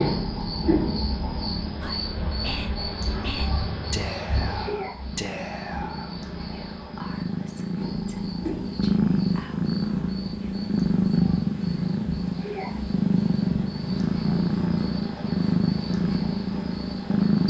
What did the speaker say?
(no speech)